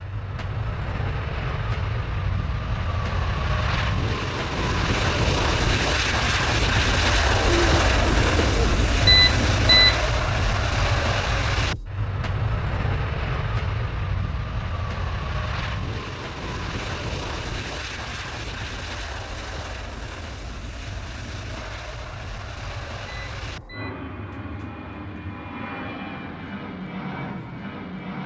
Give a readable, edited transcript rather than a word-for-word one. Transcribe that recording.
(no speech)